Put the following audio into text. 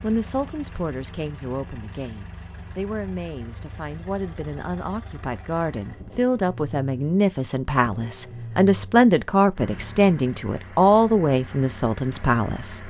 When the Sultan's porters came to open the gates, they were amazed to find what had been an unoccupied garden filled up with a magnificent palace, and a splendid carpet extending to it all the way from the Sultan's palace.